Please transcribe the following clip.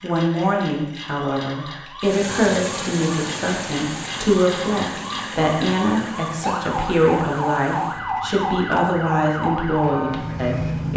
One morning, however, it occurred to Mrs. Sutton to reflect that Anna, at such a period of life, should be otherwise employed.